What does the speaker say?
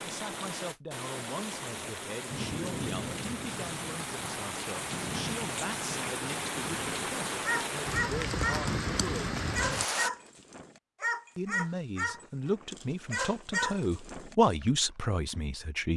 I sat myself down on one side of the bed and she on the other, and we began to undress ourselves. She on that side next to the in a maze and looked at me from top to toe. "Why, you surprise me," said she.